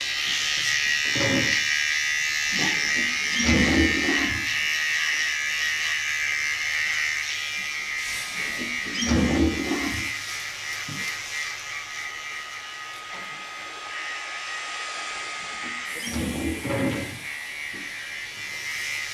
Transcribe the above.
(no speech)